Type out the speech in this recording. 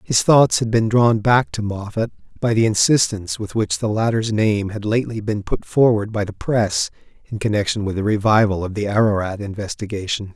His thoughts had been drawn back to Moffat by the insistence with which the latter's name had lately been put forward by the press in connection with the revival of the Ararat investigation.